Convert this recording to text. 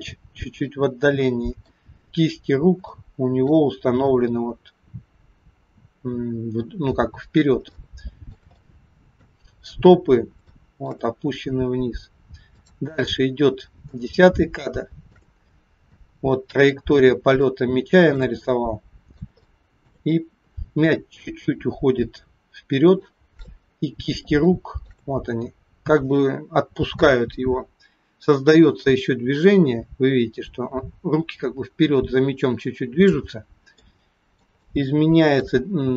чуть-чуть в отдалении. Кисти рук у него установлены вот, ну как вперед. Стопы вот опущены вниз. Дальше идет 10-й кадр. Вот траектория полета мяча я нарисовал. И мяч чуть-чуть уходит вперед. И кисти рук, вот они, как бы отпускают его. Создается еще движение. Вы видите, что руки как бы вперед за мячом чуть-чуть движутся. Изменяется